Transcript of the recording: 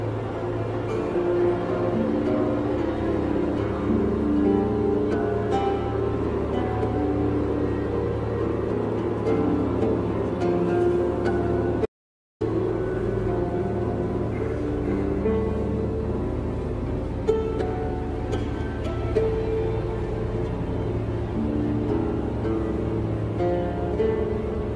(no speech)